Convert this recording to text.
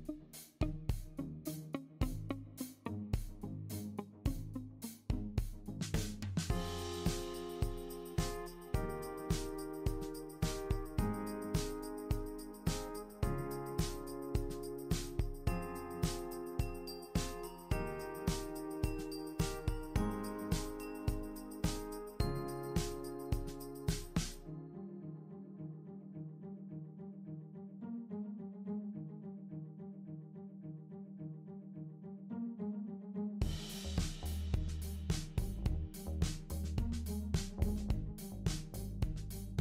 (no speech)